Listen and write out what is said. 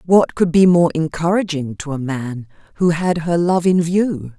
What could be more encouraging to a man who had her love in view?